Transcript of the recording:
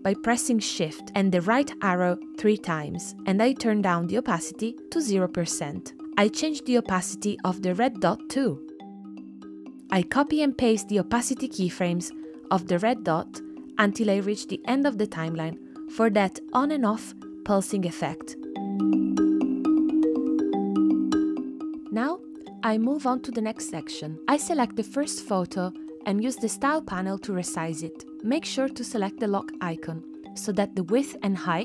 by pressing Shift and the right arrow 3 times, and I turn down the opacity to 0%. I change the opacity of the red dot too. I copy and paste the opacity keyframes of the red dot until I reach the end of the timeline for that on and off pulsing effect. Now, I move on to the next section. I select the first photo and use the Style panel to resize it. Make sure to select the lock icon so that the width and height